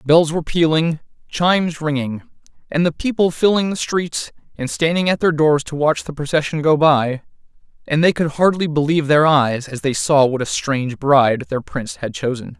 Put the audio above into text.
Bells were pealing, chimes ringing, and the people filling the streets and standing at their doors to watch the procession go by, and they could hardly believe their eyes as they saw what a strange bride their prince had chosen.